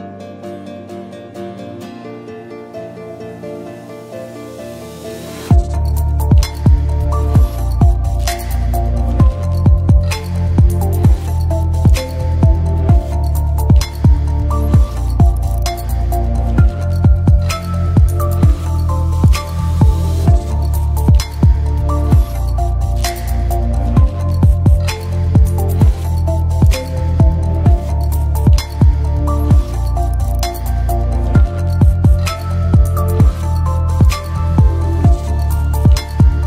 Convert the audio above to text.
(no speech)